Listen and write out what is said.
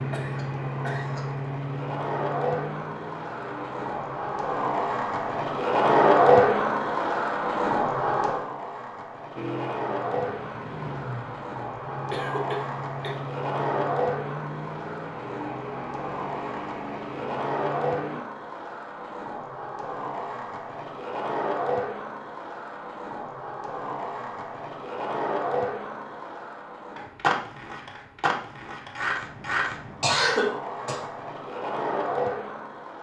(no speech)